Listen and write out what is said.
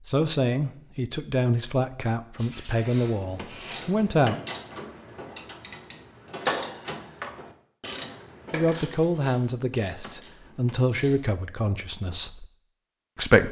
So saying, he took down his flat cap from its peg on the wall and went out. He rubbed the cold hands of the guest until she recovered consciousness. Expect